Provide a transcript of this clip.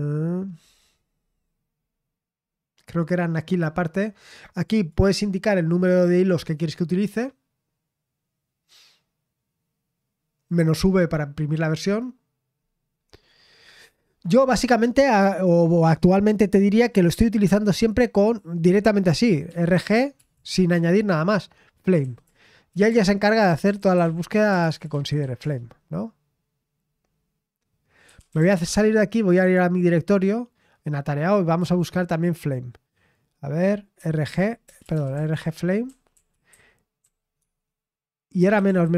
Creo que eran aquí la parte. Aquí puedes indicar el número de hilos que quieres que utilice. -V para imprimir la versión. Yo básicamente o actualmente te diría que lo estoy utilizando siempre directamente así, RG, sin añadir nada más, Flame. Y él ya se encarga de hacer todas las búsquedas que considere Flame, ¿no? Me voy a salir de aquí, voy a ir a mi directorio en atareado y vamos a buscar también Flame. A ver, RG Flame. Y era menos